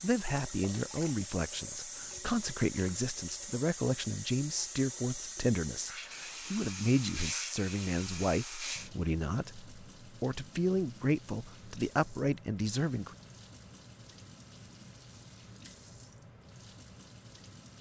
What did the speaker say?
Live happy in your own reflections. Consecrate your existence to the recollection of James Steerforth's tenderness. He would have made you his serving man's wife, would he not? Or to feeling grateful to the upright and deserving